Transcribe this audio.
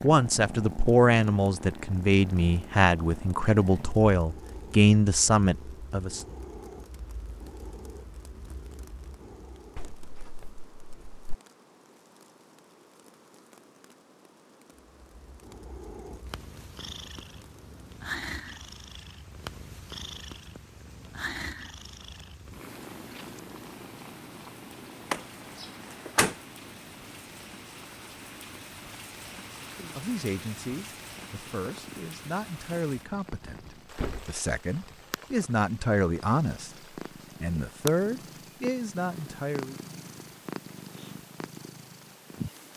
Once, after the poor animals that conveyed me had, with incredible toil, gained the summit of a... Of these agencies, the first is not entirely competent, the second is not entirely honest, and the third is not entirely...